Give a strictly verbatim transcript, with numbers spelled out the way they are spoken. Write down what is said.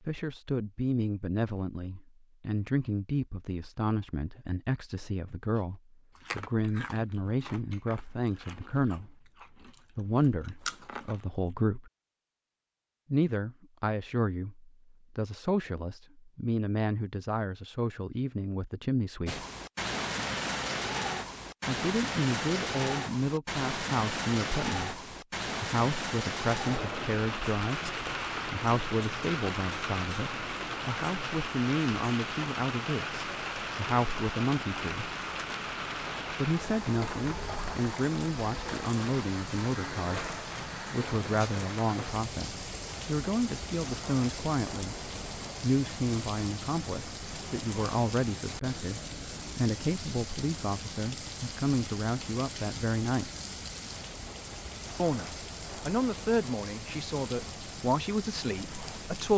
Fisher stood beaming benevolently, and drinking deep of the astonishment and ecstasy of the girl, the grim admiration and gruff thanks of the colonel, the wonder of the whole group. Neither, I assure you, does a socialist mean a man who desires a social evening with the chimney sweep. I did it in a good old middle-class house near Putney, a house with a crescent of carriage drive, a house with a stable by the side of it, a house with the name on the two outer gates, a house with a monkey tree. But he said nothing, and grimly watched the unloading of the motor car, which was rather a long process. We were going to steal the stones quietly. News came by an accomplice that you were already suspected, and a capable police officer was coming to rout you up that very night. Fauna. And on the third morning she saw that, while she was asleep, a tall